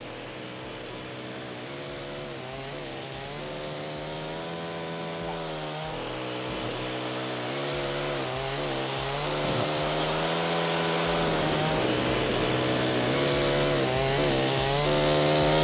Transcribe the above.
(no speech)